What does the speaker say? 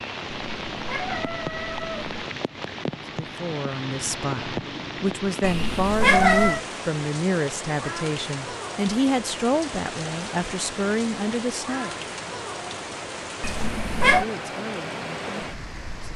Before on this spot, which was then far removed from the nearest habitation, and he had strolled that way after scurrying under the snow.